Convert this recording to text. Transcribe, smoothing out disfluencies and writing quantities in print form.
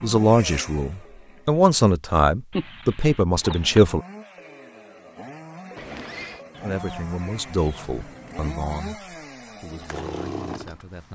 was the largest room, and once on a time, the paper must have been cheerful, and everything were most doleful and long. He was 1 minutes after that night.